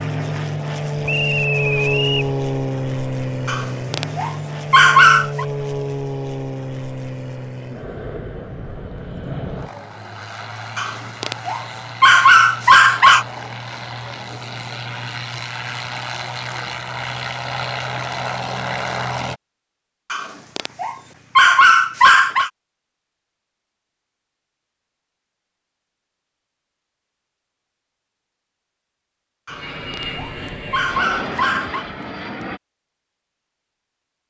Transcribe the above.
(no speech)